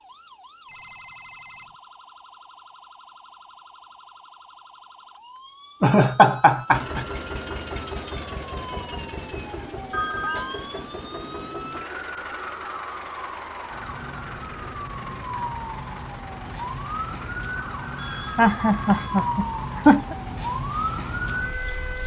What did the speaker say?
(no speech)